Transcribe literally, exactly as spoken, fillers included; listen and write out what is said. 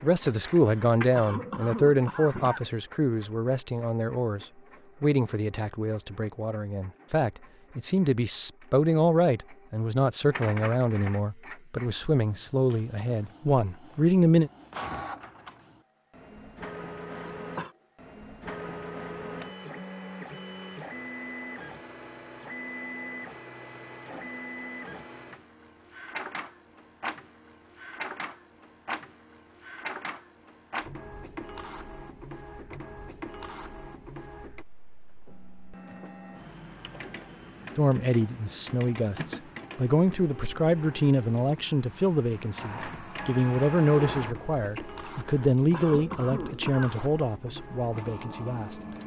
The rest of the school had gone down, and the third and fourth officers' crews were resting on their oars, waiting for the attacked whales to break water again. In fact, it seemed to be spouting all right, and was not circling around anymore, but was swimming slowly ahead. One. Reading the minute... storm eddied in snowy gusts. By going through the prescribed routine of an election to fill the vacancy, giving whatever notice is required, it could then legally elect a chairman to hold office while the vacancy lasted.